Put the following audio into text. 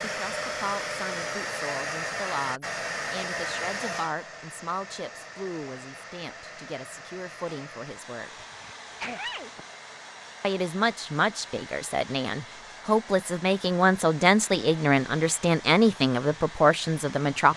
He thrust the fault sign of boot soles into the log, and with the shreds of bark and small chips flew as he stamped to get a secure footing for his work. "It is much, much bigger," said Nan, hopeless of making one so densely ignorant understand anything of the proportions of the metropolis.